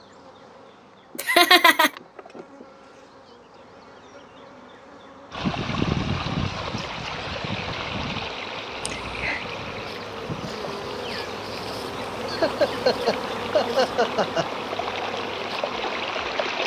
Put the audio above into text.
(no speech)